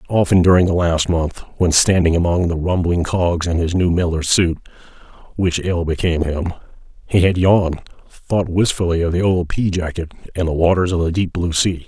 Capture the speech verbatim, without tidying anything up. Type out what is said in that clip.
Often during the last month, when standing among the rumbling cogs in his new Miller suit, which ill became him, he had yawned, thought wistfully of the old pea jacket and the waters of the deep blue sea.